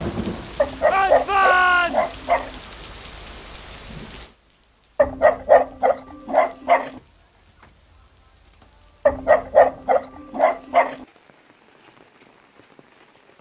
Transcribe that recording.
Advance!